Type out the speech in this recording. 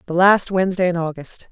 The last Wednesday in August.